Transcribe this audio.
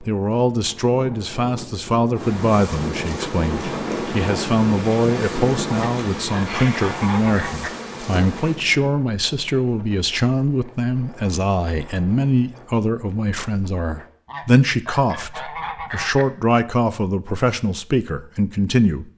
They were all destroyed as fast as Father could buy them, she explained. He has found the boy a post now with some printer in America. I am quite sure my sister will be as charmed with them as I and many other of my friends are. Then she coughed, a short, dry cough of the professional speaker, and continued.